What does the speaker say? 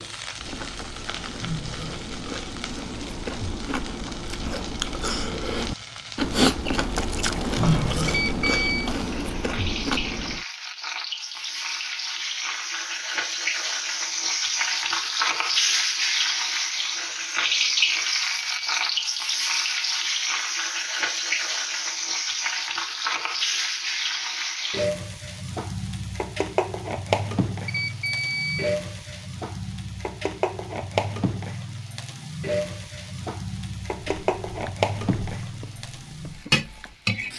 (no speech)